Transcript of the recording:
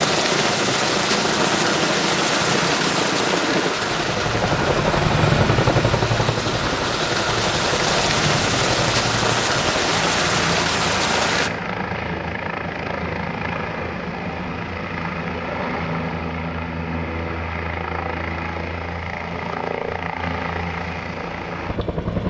(no speech)